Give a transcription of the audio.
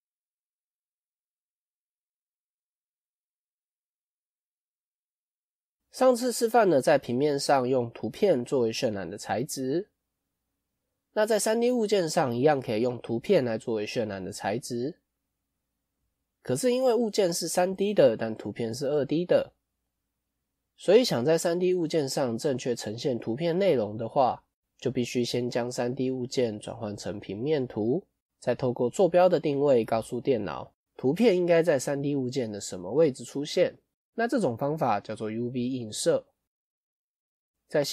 上次示范呢，在平面上用图片作为渲染的材质，那在 3D 物件上一样可以用图片来作为渲染的材质。可是因为物件是 3D 的，但图片是 2D 的，所以想在 3D 物件上正确呈现图片内容的话，就必须先将 3D 物件转换成平面图，再透过坐标的定位告诉电脑图片应该在 3D 物件的什么位置出现。那这种方法叫做 UV 映射。在